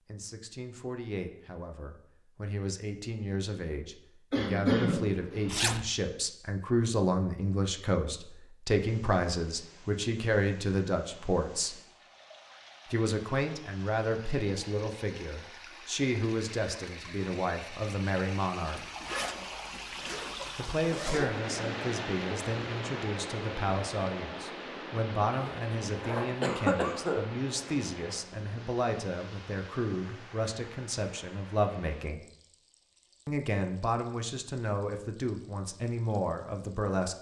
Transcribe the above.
In 1648, however, when he was 18 years of age, he gathered a fleet of 18 ships and cruised along the English coast, taking prizes which he carried to the Dutch ports. He was a quaint and rather piteous little figure, she who was destined to be the wife of the Merry Monarch. The play of Pyramus and Thisbe was then introduced to the palace audience, when Bottom and his Athenian mechanics amused Theseus and Hippolyta with their crude, rustic conception of love-making. Again, Bottom wishes to know if the Duke wants any more of the burlesque